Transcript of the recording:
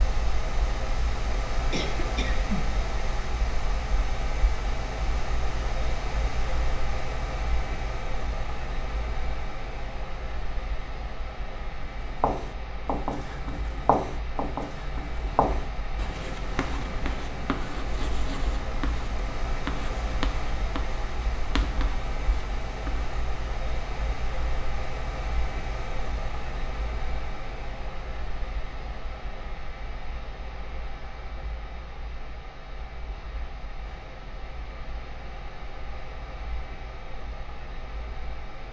(no speech)